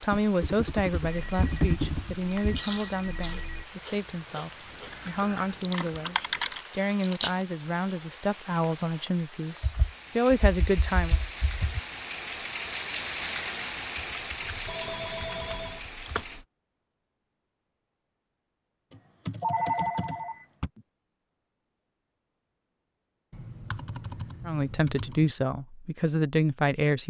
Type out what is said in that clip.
Tommy was so staggered by this last speech that he nearly tumbled down the bank, but saved himself, and hung onto the window ledge, staring in with eyes as round as the stuffed owls on a chimney-piece. He always has a good time. Strongly tempted to do so, because of the dignified airs he